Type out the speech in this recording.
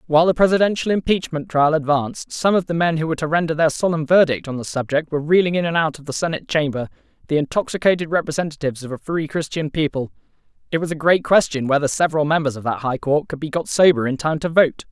While the presidential impeachment trial advanced, some of the men who were to render their solemn verdict on the subject were reeling in and out of the Senate chamber, the intoxicated representatives of a free Christian people. It was a great question whether several members of that High Court could be got sober in time to vote.